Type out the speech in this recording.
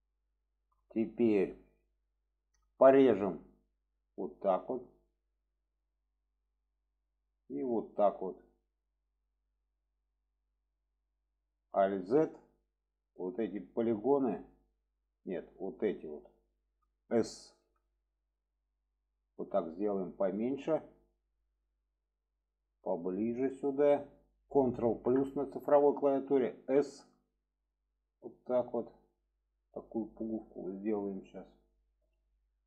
Теперь порежем вот так вот. И вот так вот. Alt-Z. Вот эти полигоны. Нет, вот эти вот. S. Вот так сделаем поменьше. Поближе сюда. Ctrl+ на цифровой клавиатуре. S. Вот так вот. Такую пуговку сделаем сейчас.